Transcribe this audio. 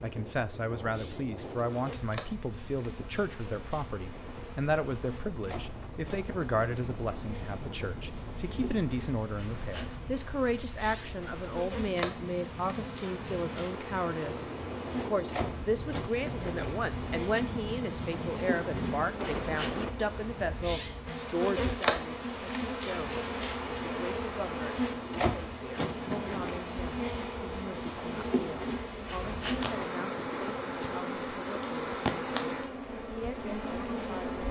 I confess I was rather pleased, for I wanted my people to feel that the church was their property, and that it was their privilege, if they could regard it as a blessing to have the church, to keep it in decent order and repair. This courageous action of an old man made Augustine feel his own cowardice. Of course, this was granted him at once, and when he and his faithful Arab embarked, they found heaped up in the vessel stores of diamonds and stones, which the grateful governor placed there, holding on in him his mercy could not fail. Augustine set him out to place the child in the public. He had been justified